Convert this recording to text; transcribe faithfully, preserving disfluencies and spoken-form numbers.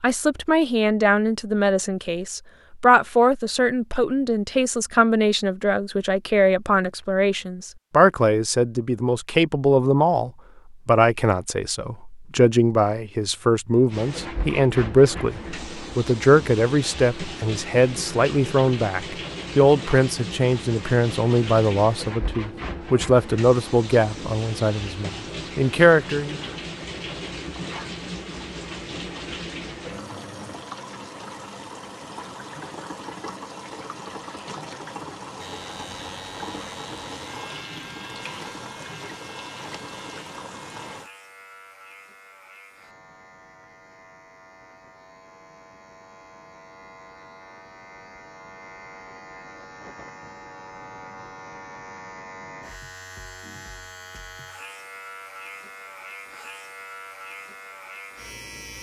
I slipped my hand down into the medicine case, brought forth a certain potent and tasteless combination of drugs which I carry upon explorations. Barclay is said to be the most capable of them all, but I cannot say so. Judging by his first movements, he entered briskly, with a jerk at every step and his head slightly thrown back. The old prince had changed in appearance only by the loss of a tooth, which left a noticeable gap on one side of his mouth. In character,